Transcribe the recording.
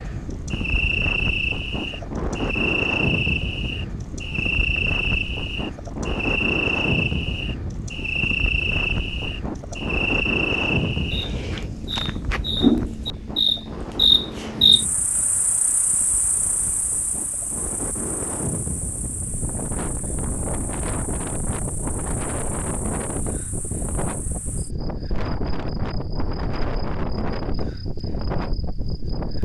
(no speech)